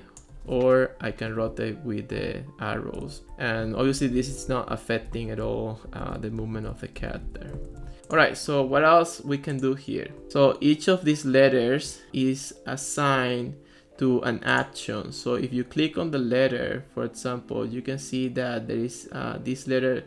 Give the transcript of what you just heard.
or I can rotate with the arrows. And obviously this is not affecting at all the movement of the character. Alright, so what else we can do here? So each of these letters is assigned to an action. So if you click on the letter, for example, you can see that there is this letter